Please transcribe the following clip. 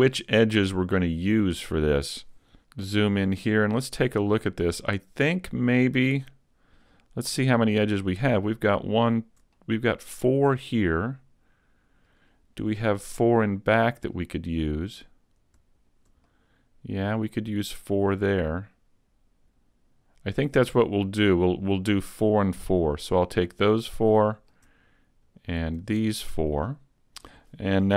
which edges we're going to use for this. Zoom in here and let's take a look at this. I think maybe, let's see how many edges we have. We've got 4 here. Do we have 4 in back that we could use? Yeah, we could use 4 there. I think that's what we'll do. We'll do 4 and 4. So I'll take those 4 and these 4. And